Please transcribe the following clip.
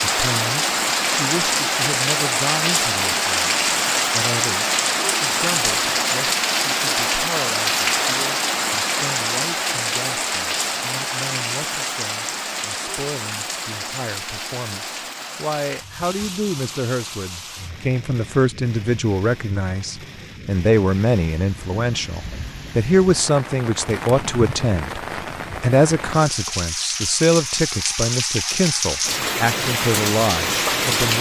Apparently, she wished that she had never gone into the affair. At others, she trembled lest she should be paralyzed with fear and stand white and gasping, not knowing what to say and spoiling the entire performance. "Why, how do you do, Mr. Hurstwood?" came from the first individual recognized, and they were many and influential, that here was something which they ought to attend, and as a consequence, the sale of tickets by Mr. Kinsel, acting for the lodge, had been